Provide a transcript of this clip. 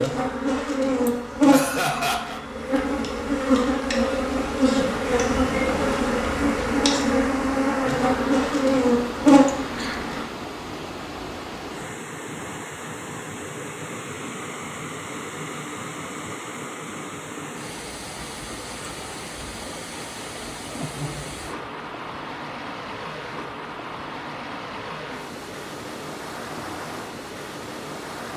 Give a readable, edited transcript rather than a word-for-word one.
(no speech)